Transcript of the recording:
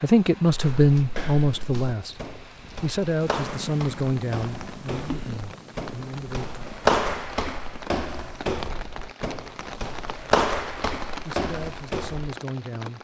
I think it must have been almost the last. We set out as the sun was going down late evening in the end of April. We set out as the sun was going down